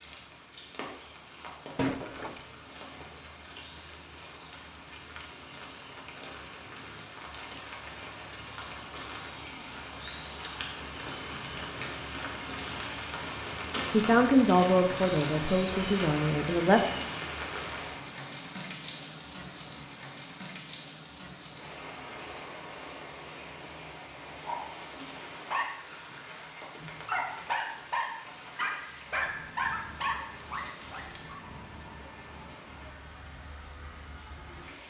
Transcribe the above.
He found Gonzalo of Cordova posed with his army and the left.